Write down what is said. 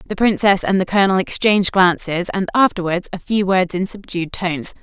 The princess and the colonel exchanged glances and afterwards a few words in subdued tones.